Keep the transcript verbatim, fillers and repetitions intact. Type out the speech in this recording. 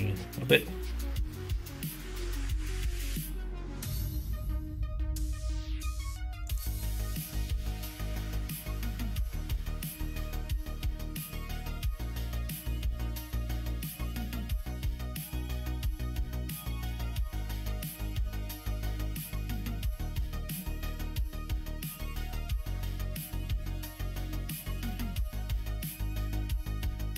a bit.